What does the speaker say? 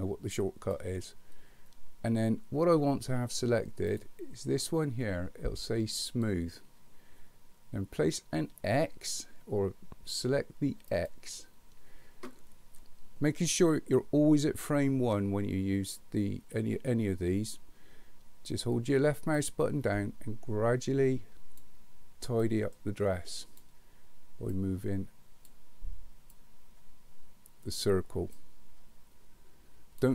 what the shortcut is. And then what I want to have selected is this one here. It'll say smooth. And place an X, or select the X, making sure you're always at frame 1 when you use any of these. Just hold your left mouse button down and gradually tidy up the dress by moving the circle.